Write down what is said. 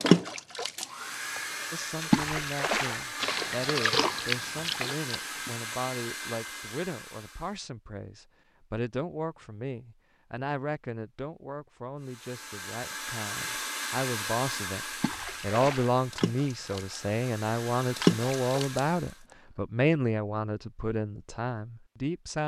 There's something in that thing. That is, there's something in it when a body like the widow or the parson prays. But it don't work for me. And I reckon it don't work for only just the right kind. I was boss of it. It all belonged to me, so to say, and I wanted to know all about it. But mainly I wanted to put in the time. Deep sound.